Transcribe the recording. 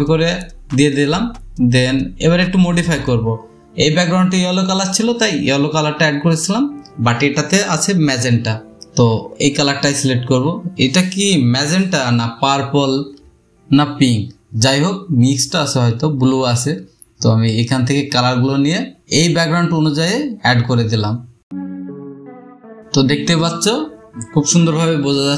করে দিয়ে দিলাম। দেন এবার একটু মডিফাই করব। এই ব্যাকগ্রাউন্ডটা ইয়েলো কালার ছিল তাই ইয়েলো কালারটা অ্যাড করেছিলাম, বাট এটাতে আছে ম্যাজেন্টা, তো এই কালারটাই সিলেক্ট করব। এটা কি ম্যাজেন্টা না পার্পল না পিঙ্ক, যাই হোক মিক্সড আছে, হয়তো ব্লু আছে। তো আমি এখান থেকে কালারগুলো নিয়ে এই ব্যাকগ্রাউন্ড অনুযায়ী অ্যাড করে দিলাম। তো দেখতে পাচ্ছ খুব সুন্দরভাবে বোঝা যাচ্ছে